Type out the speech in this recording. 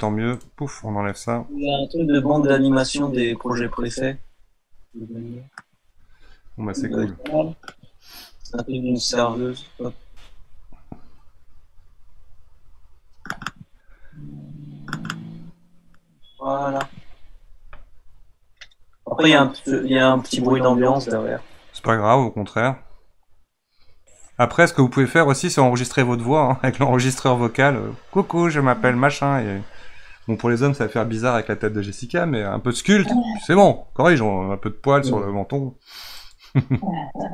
tant mieux. Pouf, on enlève ça. Il y a un truc de banque d'animation des projets préfets. Bon bah c'est cool. C'est un peu d'une serveuse. Hop. Voilà. Après il y a un petit bruit d'ambiance derrière. C'est pas grave, au contraire. Après, ce que vous pouvez faire aussi, c'est enregistrer votre voix hein, avec l'enregistreur vocal. Coucou, je m'appelle machin. Et... Bon, pour les hommes, ça va faire bizarre avec la tête de Jessica, mais un peu de sculpte, c'est bon. Corrige, un peu de poil sur le menton.